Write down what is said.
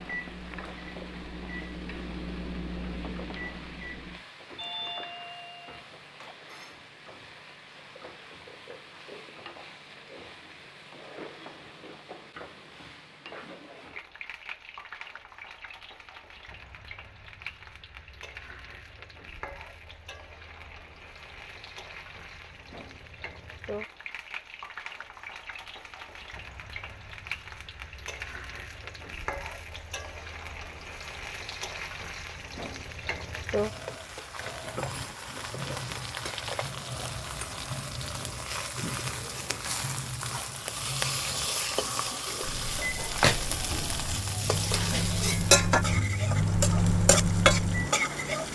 Tuh.